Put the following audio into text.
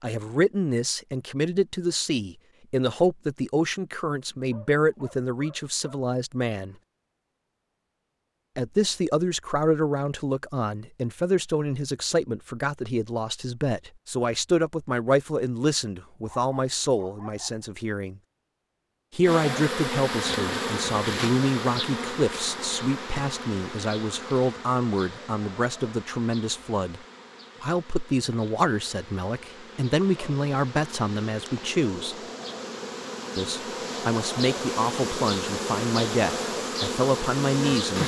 I have written this and committed it to the sea, in the hope that the ocean currents may bear it within the reach of civilized man." At this the others crowded around to look on, and Featherstone in his excitement forgot that he had lost his bet. So I stood up with my rifle and listened with all my soul and my sense of hearing. Here I drifted helplessly and saw the gloomy rocky cliffs sweep past me as I was hurled onward on the breast of the tremendous flood. "I'll put these in the water," said Melek, "and then we can lay our bets on them as we choose." I must make the awful plunge and find my death. I fell upon my knees in the